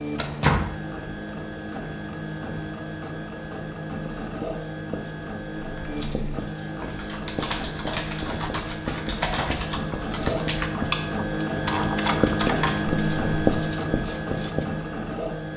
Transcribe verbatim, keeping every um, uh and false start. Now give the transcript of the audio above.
(no speech)